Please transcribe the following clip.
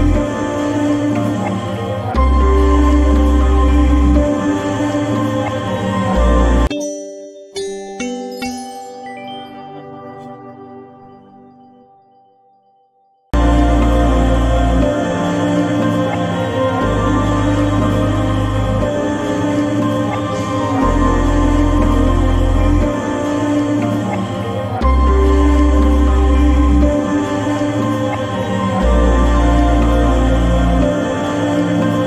(no speech)